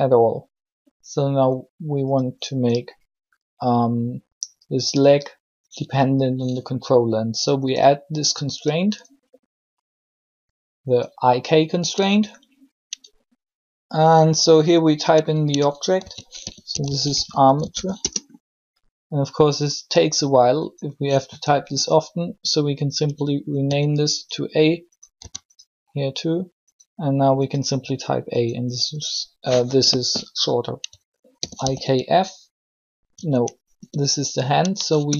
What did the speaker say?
at all. So now we want to make this leg dependent on the controller, and so we add this constraint, the IK constraint, and so here we type in the object. So this is armature, and of course this takes a while if we have to type this often, so we can simply rename this to A here too, and now we can simply type A, and this is shorter. IKF, no, this is the hand, so we